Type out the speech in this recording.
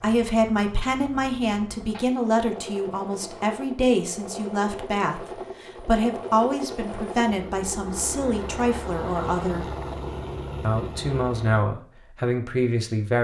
I have had my pen in my hand to begin a letter to you almost every day since you left Bath, but have always been prevented by some silly trifler or other. Now, to Miles Noah, having previously very